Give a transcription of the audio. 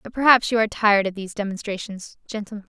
But perhaps you are tired of these demonstrations, gentlemen.